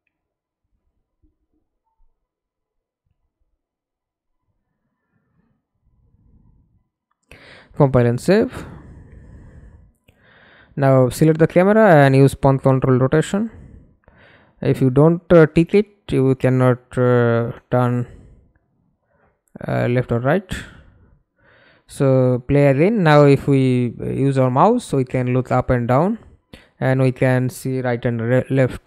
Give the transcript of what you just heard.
Compile and save. Now select the camera and use point control rotation. If you don't tick it, you cannot turn left or right. So play again. Now if we use our mouse, we can look up and down, and we can see right and left.